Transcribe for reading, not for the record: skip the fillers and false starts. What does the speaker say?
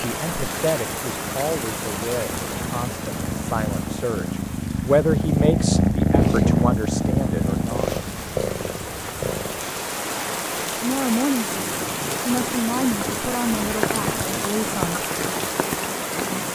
The empathetic is always aware of the constant silent surge, whether he makes the effort to understand it or not. Tomorrow morning, you must remind me to put on my little hat and blue sun.